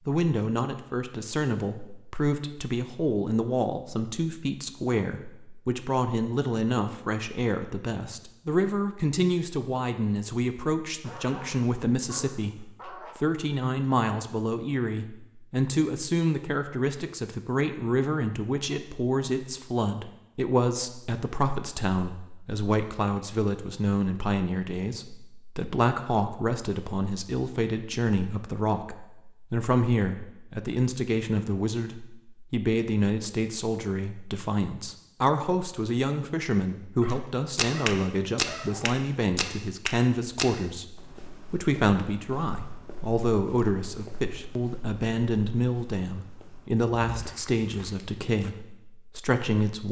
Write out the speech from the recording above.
The window, not at first discernible, proved to be a hole in the wall some 2 feet square, which brought in little enough fresh air at the best. The river continues to widen as we approach the junction with the Mississippi, 39 miles below Erie, and to assume the characteristics of the great river into which it pours its flood. It was at the Prophetstown, as White Cloud's village was known in pioneer days, that Black Hawk rested upon his ill-fated journey up the rock, and from here, at the instigation of the wizard, he bade the United States soldiery defiance. Our host was a young fisherman who helped us and our luggage up the slimy bank to his canvas quarters, which we found to be dry, although odorous of fish. Old abandoned mill dam, in the last stages of decay, stretching its